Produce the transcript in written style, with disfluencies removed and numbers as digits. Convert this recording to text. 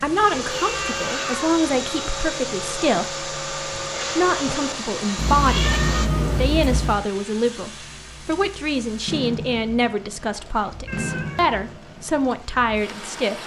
I'm not uncomfortable as long as I keep perfectly still. Not uncomfortable in body. Diana's father was a liberal, for which reason she and Anne never discussed politics. Better, somewhat tired and stiff,